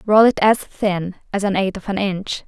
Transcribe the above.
Roll it as thin as 1/8 of an inch.